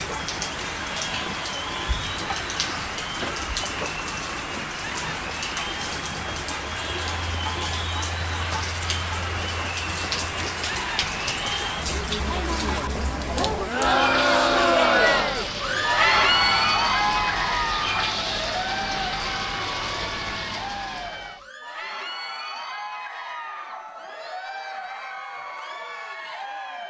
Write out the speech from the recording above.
(no speech)